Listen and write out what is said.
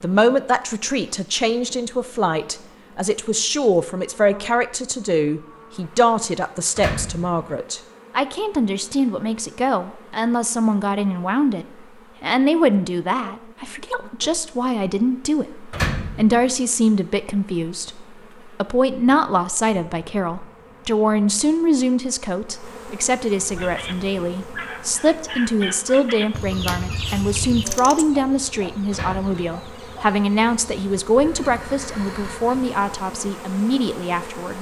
The moment that retreat had changed into a flight, as it was sure from its very character to do, he darted up the steps to Margaret. I can't understand what makes it go, unless someone got in and wound it. And they wouldn't do that. I forget just why I didn't do it. And Darcy seemed a bit confused. A point not lost sight of by Carol. De Warenne soon resumed his coat, accepted his cigarette from Daly, slipped into his still damp rain garment, and was soon throbbing down the street in his automobile, having announced that he was going to breakfast and would perform the autopsy immediately afterward.